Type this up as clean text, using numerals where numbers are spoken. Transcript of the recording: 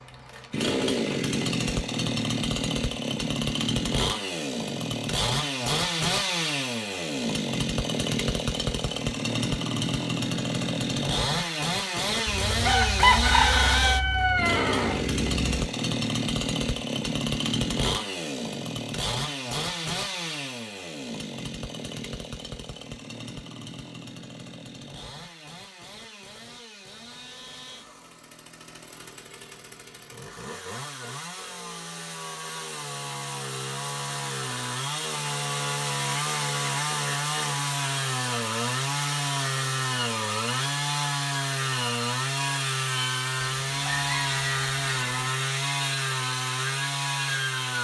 (no speech)